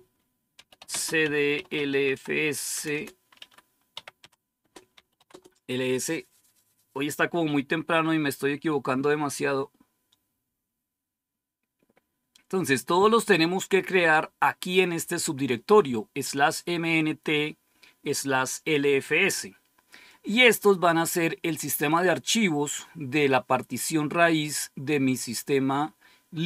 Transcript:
de LS. Hoy está como muy temprano y me estoy equivocando demasiado. Entonces todos los tenemos que crear aquí en este subdirectorio /mnt/lfs. Y estos van a ser el sistema de archivos de la partición raíz de mi sistema